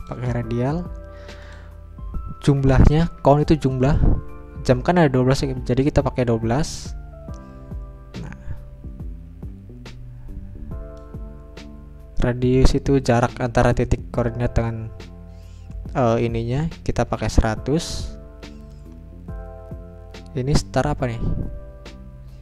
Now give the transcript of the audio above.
pakai radial. Jumlahnya, count itu jumlah jam, kan ada 12, jadi kita pakai 12. Nah, radius itu jarak antara titik koordinat dengan ininya, kita pakai 100. Ini star apa nih?